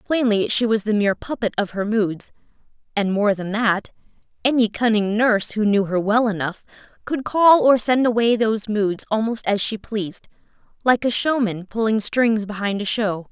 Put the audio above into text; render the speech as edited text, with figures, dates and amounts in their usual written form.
Plainly, she was the mere puppet of her moods. And more than that, any cunning nurse who knew her well enough could call or send away those moods almost as she pleased, like a showman pulling strings behind a show.